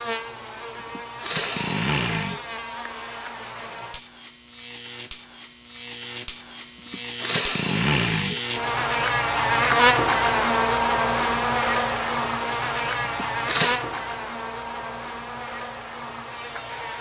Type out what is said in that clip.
(no speech)